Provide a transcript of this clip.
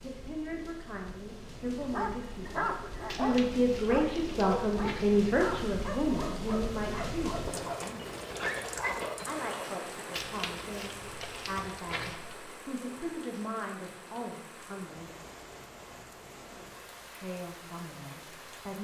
Tender for kindly, simple-minded people, and would give gracious welcome to any virtuous woman whom you might choose. I like folks that are common things, added that, whose inquisitive mind is always hungry. Pale sunlight